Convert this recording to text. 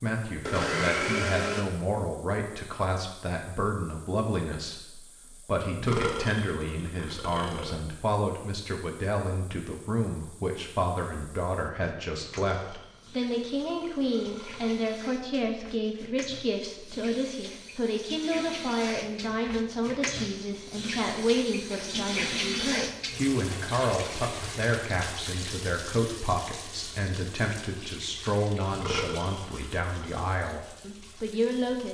Matthew felt that he had no moral right to clasp that burden of loveliness, but he took it tenderly in his arms and followed Mr. Waddell into the room which father and daughter had just left. Then the king and queen and their courtiers gave rich gifts to Odysseus. So they kindled a fire and dined on some of the cheeses and sat waiting for the giant to return. Hugh and Carl tucked their caps into their coat pockets and attempted to stroll nonchalantly down the aisle. But Eurylochus